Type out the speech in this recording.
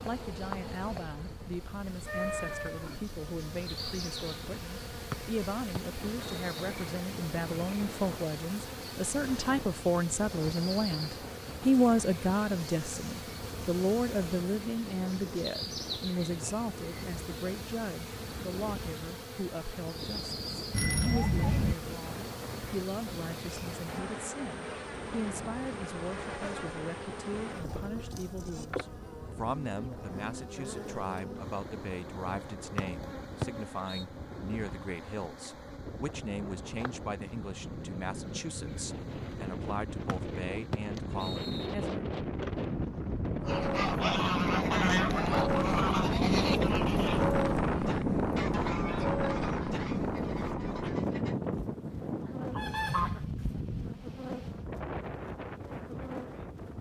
Like the giant Alban, the eponymous ancestor of the people who invaded prehistoric Britain, the Eabani appears to have represented in Babylonian folk legends a certain type of foreign settlers in the land. He was a god of destiny, the lord of the living and the dead, and was exalted as the great judge, the lawgiver who upheld justice. He was the enemy of law. He loved righteousness and hated sin. He inspired his worshippers with rectitude and punished evildoers. From them, the Massachusetts tribe about the bay derived its name, signifying near the Great Hills, which name was changed by the English to Massachusetts and applied to both bay and colony.